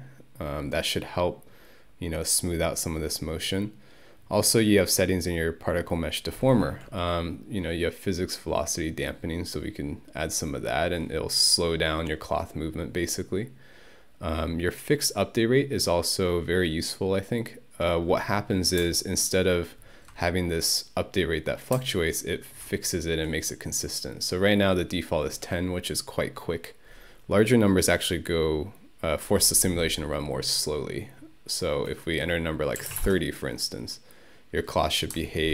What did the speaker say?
That should help, smooth out some of this motion. Also, you have settings in your particle mesh deformer. You have physics velocity dampening, so we can add some of that, and it'll slow down your cloth movement basically. Your fixed update rate is also very useful, I think. What happens is, instead of having this update rate that fluctuates, it fixes it and makes it consistent. So right now the default is 10, which is quite quick. Larger numbers actually force the simulation to run more slowly. So if we enter a number like 30, for instance, your cloth should behave